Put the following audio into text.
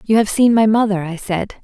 "You have seen my mother," I said.